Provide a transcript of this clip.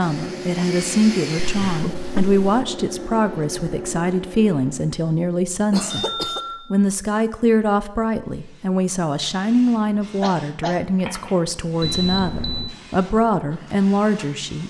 It had a singular charm, and we watched its progress with excited feelings until nearly sunset, when the sky cleared off brightly, and we saw a shining line of water directing its course towards another, a broader and larger sheet.